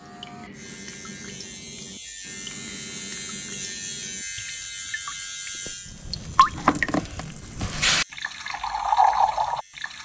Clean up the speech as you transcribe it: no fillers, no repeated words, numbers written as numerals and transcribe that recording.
(no speech)